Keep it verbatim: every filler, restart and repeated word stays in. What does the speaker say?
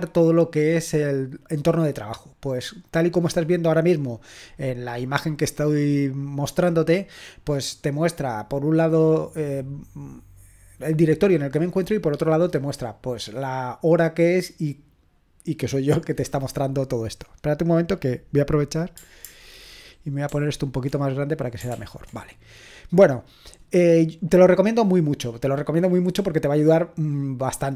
todo lo que es el entorno de trabajo. Pues tal y como estás viendo ahora mismo en la imagen que estoy mostrándote, pues te muestra por un lado eh, el directorio en el que me encuentro y por otro lado te muestra pues la hora que es y, y que soy yo el que te está mostrando todo esto. Espérate un momento que voy a aprovechar y me voy a poner esto un poquito más grande para que sea mejor. Vale. Bueno, eh, te lo recomiendo muy mucho, te lo recomiendo muy mucho porque te va a ayudar mmm, bastante.